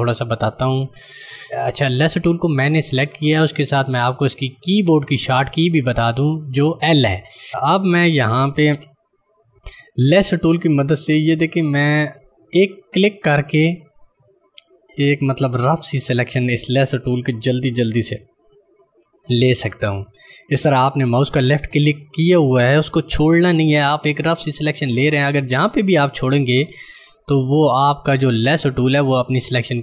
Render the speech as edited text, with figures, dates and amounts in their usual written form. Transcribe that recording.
थोड़ा सा बताता हूँ। अच्छा, लेसर टूल को मैंने सिलेक्ट किया है, उसके साथ मैं आपको इसकी कीबोर्ड की शॉर्ट की भी बता दूँ जो L है। अब मैं यहाँ पे लेसर टूल की मदद से ये देखिए मैं एक क्लिक करके एक मतलब रफ सी सिलेक्शन इस लेसर टूल के जल्दी से ले सकता हूँ। इस तरह आपने माउस का लेफ़्ट क्लिक किया हुआ है, उसको छोड़ना नहीं है, आप एक रफ सी सिलेक्शन ले रहे हैं। अगर जहाँ पे भी आप छोड़ेंगे तो वो आपका जो लेसर टूल है वो अपनी सिलेक्शन